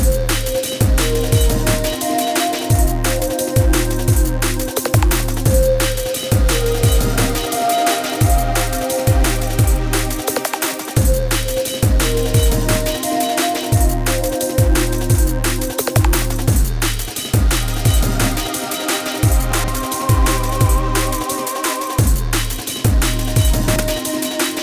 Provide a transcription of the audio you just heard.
(no speech)